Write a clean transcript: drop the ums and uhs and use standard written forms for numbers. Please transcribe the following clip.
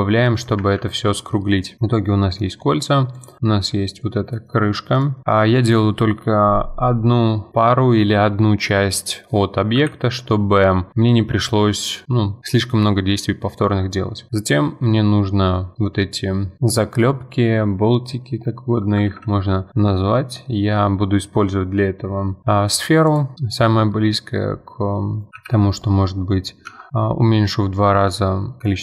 добавляем, чтобы это все скруглить. В итоге у нас есть кольца, у нас есть вот эта крышка. А я делаю только одну пару или одну часть от объекта, чтобы мне не пришлось слишком много действий повторных делать. Затем мне нужно вот эти заклепки, болтики, как угодно их можно назвать. Я буду использовать для этого сферу, самое близкое к тому, что может быть. Уменьшу в 2 раза количество